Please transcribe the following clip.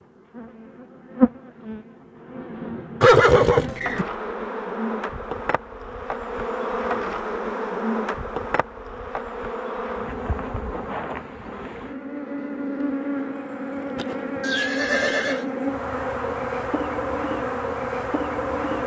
(no speech)